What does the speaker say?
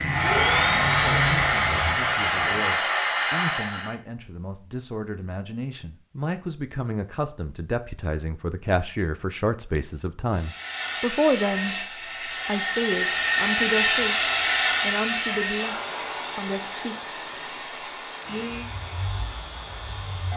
Anything that might enter the most disordered imagination. Mike was becoming accustomed to deputizing for the cashier for short spaces of time. Before then, I say it unto their face and unto the blood on their cheeks.